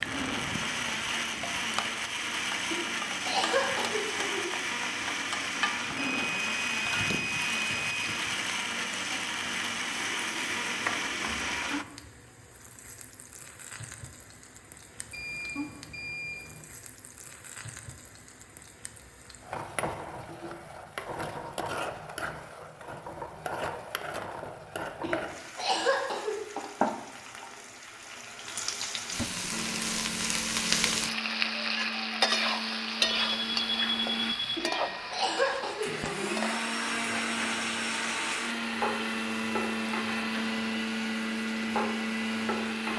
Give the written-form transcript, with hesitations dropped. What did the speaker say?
(no speech)